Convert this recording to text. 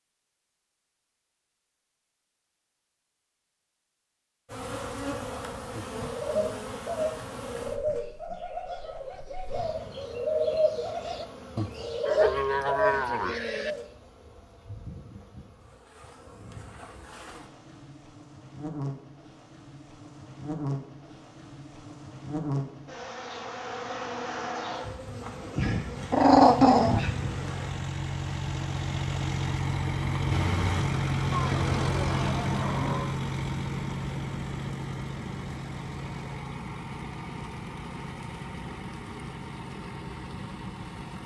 (no speech)